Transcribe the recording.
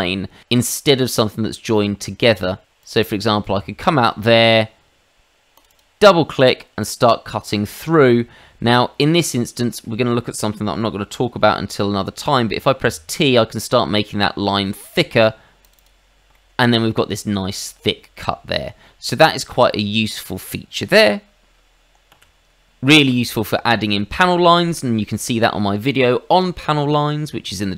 line instead of something that's joined together. So for example, I could come out there, double click and start cutting through. Now in this instance we're going to look at something that I'm not going to talk about until another time, but if I press T I can start making that line thicker, and then we've got this nice thick cut there. So that is quite a useful feature there. Really useful for adding in panel lines, and you can see that on my video on panel lines, which is in the